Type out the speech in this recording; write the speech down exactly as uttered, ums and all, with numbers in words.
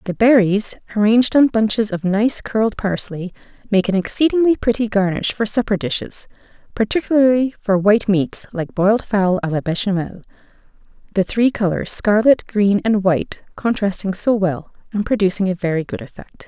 The berries, arranged on bunches of nice curled parsley, make an exceedingly pretty garnish for supper dishes, particularly for white meats like boiled fowl à la béchamel. The three colours, scarlet, green and white, contrasting so well and producing a very good effect.